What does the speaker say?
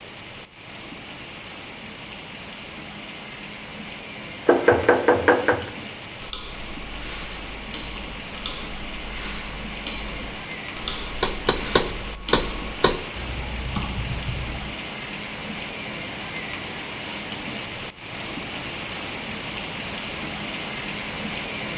(no speech)